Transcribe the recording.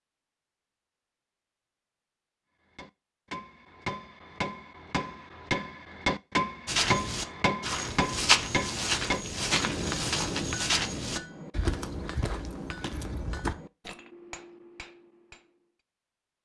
(no speech)